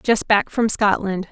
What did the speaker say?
just back from Scotland.